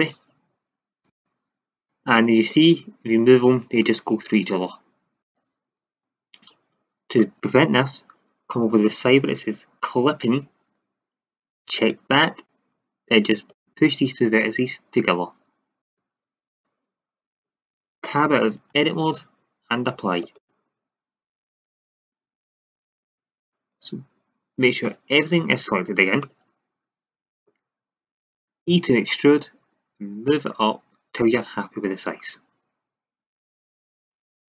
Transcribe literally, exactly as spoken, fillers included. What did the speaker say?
And you see, if you move them, they just go through each other. To prevent this, come over to the side where it says clipping, check that, then just push these two vertices together. Tab out of edit mode and apply. So make sure everything is selected again. E to extrude, move it up till you're happy with the size.